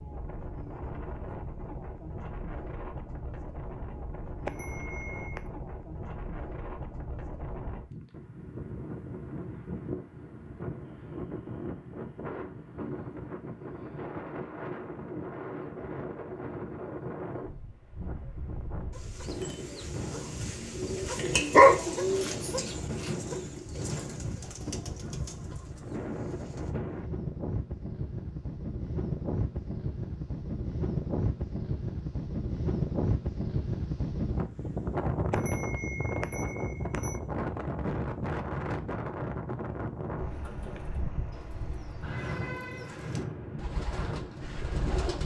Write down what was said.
(no speech)